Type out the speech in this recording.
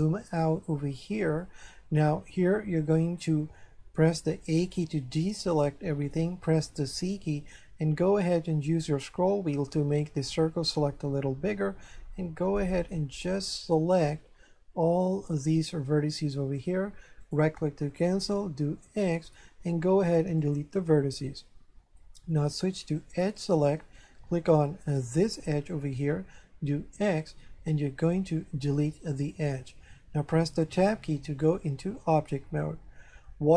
zoom out over here. Now here you're going to press the A key to deselect everything, press the C key, and go ahead and use your scroll wheel to make the circle select a little bigger, and go ahead and just select all of these vertices over here. Right click to cancel, do X, and go ahead and delete the vertices. Now switch to edge select, click on this edge over here, do X, and you're going to delete the edge. Now press the tab key to go into object mode.